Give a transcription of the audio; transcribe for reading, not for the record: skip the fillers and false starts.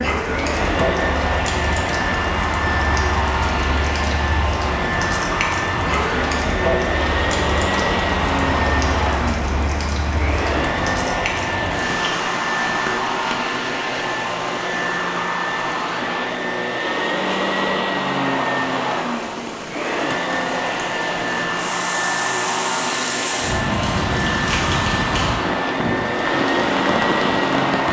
(no speech)